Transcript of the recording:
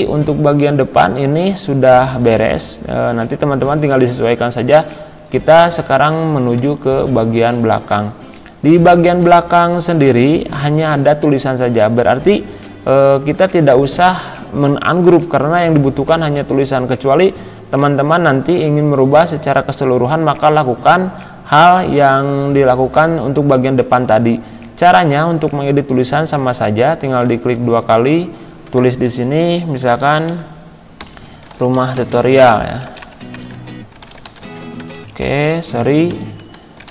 Untuk bagian depan ini sudah beres, nanti teman-teman tinggal disesuaikan saja. Kita sekarang menuju ke bagian belakang. Di bagian belakang sendiri hanya ada tulisan saja, berarti kita tidak usah men-ungroup karena yang dibutuhkan hanya tulisan. Kecuali teman-teman nanti ingin merubah secara keseluruhan, maka lakukan hal yang dilakukan untuk bagian depan tadi. Caranya untuk mengedit tulisan sama saja, tinggal diklik 2 kali, tulis di sini misalkan rumah tutorial ya. Oke, sorry.